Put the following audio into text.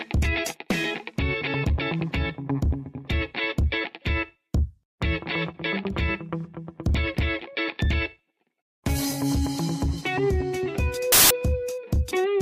(no speech)